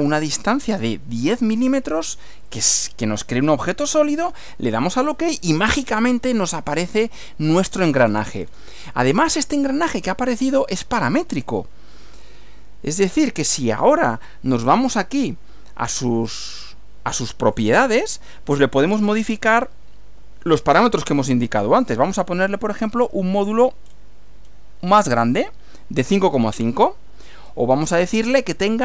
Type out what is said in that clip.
una distancia de 10 milímetros que nos cree un objeto sólido, le damos al OK y mágicamente nos aparece nuestro engranaje. Además, este engranaje que ha aparecido es paramétrico. Es decir, que si ahora nos vamos aquí a sus propiedades, pues le podemos modificar los parámetros que hemos indicado antes. Vamos a ponerle, por ejemplo, un módulo más grande de 5,5, o vamos a decirle que tenga